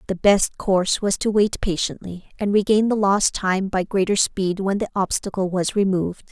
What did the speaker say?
The best course was to wait patiently and regain the lost time by greater speed when the obstacle was removed.